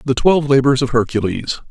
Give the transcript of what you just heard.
The 12 Labors of Hercules.